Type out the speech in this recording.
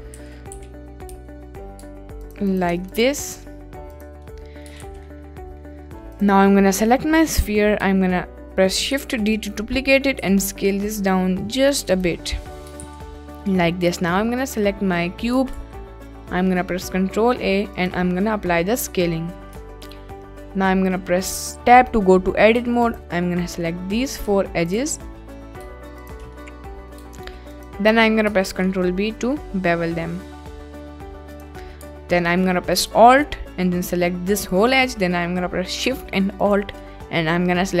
like this. Now I'm gonna select my sphere. I'm gonna press Shift D to duplicate it and scale this down just a bit like this. Now I'm gonna select my cube. I'm gonna press Ctrl A and I'm gonna apply the scaling. Now I'm gonna press tab to go to edit mode. I'm gonna select these 4 edges. Then I'm gonna press Ctrl B to bevel them. Then I'm gonna press Alt and then select this whole edge. Then I'm gonna press Shift and Alt and I'm gonna select